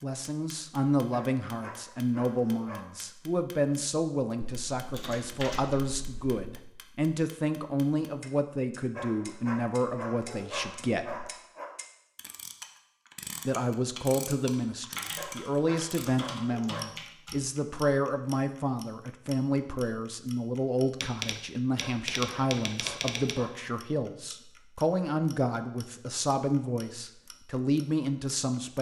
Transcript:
Blessings on the loving hearts and noble minds who have been so willing to sacrifice for others' good and to think only of what they could do and never of what they should get. That I was called to the ministry, the earliest event of memory, is the prayer of my father at family prayers in the little old cottage in the Hampshire Highlands of the Berkshire Hills, calling on God with a sobbing voice to lead me into some